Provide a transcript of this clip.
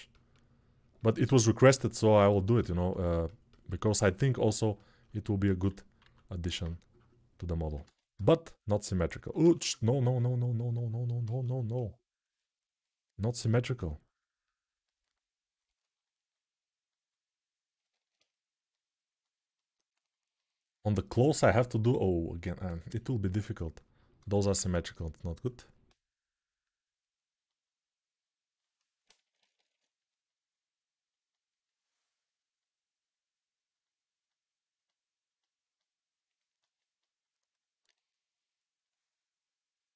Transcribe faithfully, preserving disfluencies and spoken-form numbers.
But it was requested, so I will do it, you know, uh, because I think also it will be a good addition to the model. But not symmetrical. Ooh, no, no, no, no, no, no, no, no, no, no, no. Not symmetrical. On the close I have to do... Oh, again, uh, it will be difficult. Those are symmetrical, it's not good.